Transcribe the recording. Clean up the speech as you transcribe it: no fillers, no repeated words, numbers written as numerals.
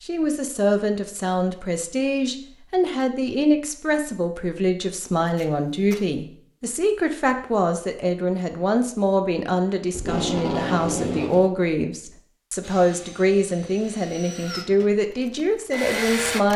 She was a servant of sound prestige and had the inexpressible privilege of smiling on duty. The secret fact was that Edwin had once more been under discussion in the house of the Orgreaves. Suppose degrees and things had anything to do with it, did you? Said Edwin, smiling.